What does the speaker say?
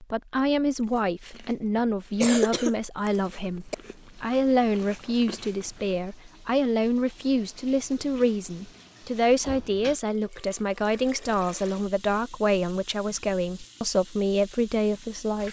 But I am his wife, and none of you love him as I love him. I alone refuse to despair. I alone refuse to listen to reason. To those ideas I looked as my guiding stars along the dark way on which I was going. Loss of me every day of his life.